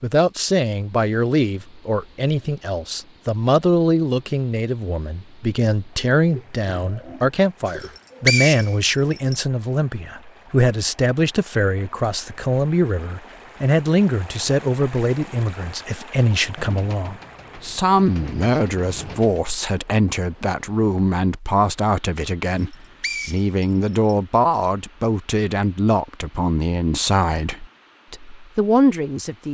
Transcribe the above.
Without saying, by your leave, or anything else, the motherly-looking native woman began tearing down our campfire. The man was Shirley Ensign of Olympia, who had established a ferry across the Columbia River and had lingered to set over belated immigrants if any should come along. Some murderous force had entered that room and passed out of it again, leaving the door barred, bolted, and locked upon the inside. The wanderings of these